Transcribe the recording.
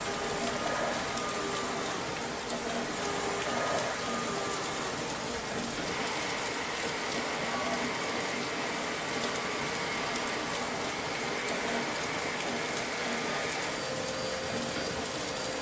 (no speech)